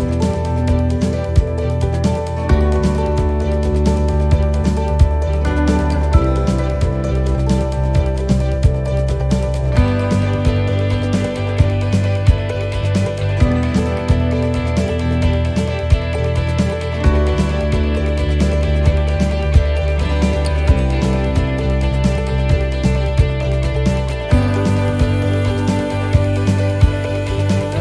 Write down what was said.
(no speech)